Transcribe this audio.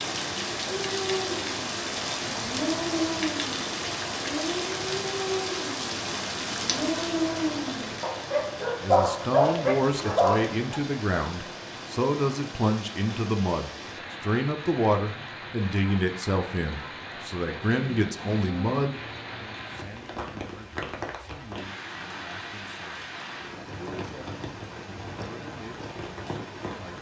As a stone bores its way into the ground, so does it plunge into the mud, stirring up the water and digging itself in, so that Grim gets only mud, sand, dirt, some wood, and a lasting soil. Who would have thought that a little bit of fish, like